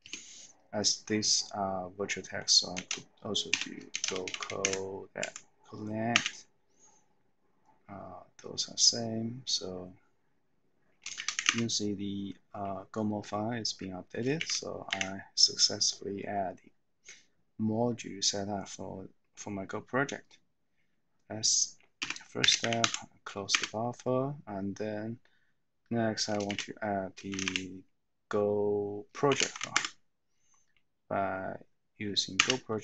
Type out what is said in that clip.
as this virtual text, so I could also do local that connect. Those are same. So you can see the GOMO file is being updated. So I successfully add the module setup for my Go project. That's the first step. Close the buffer, and then next I want to add the Go project by using Go project.